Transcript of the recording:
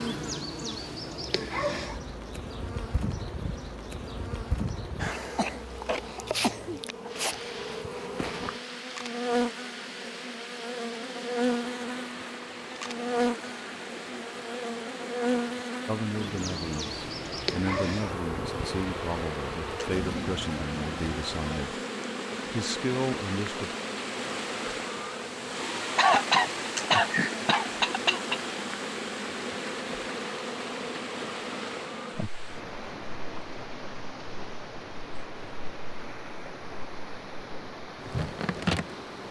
and in the Netherlands it's improbable that the fate of Christendom will be decided. His skill in this